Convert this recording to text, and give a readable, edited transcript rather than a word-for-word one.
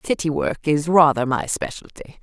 Titty work is rather my specialty.